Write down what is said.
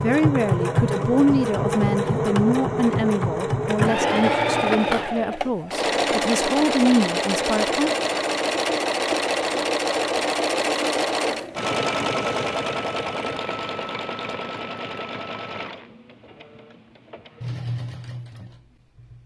Very rarely could a born leader of men have been more unamiable or less anxious to win popular applause, but his whole demeanour inspired confidence.